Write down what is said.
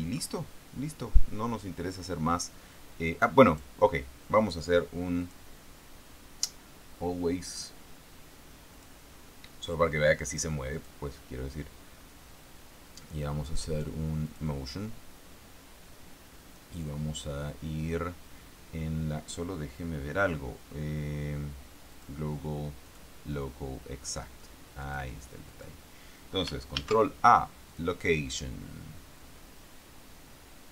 listo, no nos interesa hacer más. Bueno, ok, vamos a hacer un always, solo para que vea que sí se mueve, pues quiero decir. Y vamos a hacer un motion y vamos a ir en la, solo déjeme ver algo, global local exact, ahí está el detalle. Entonces control A, location,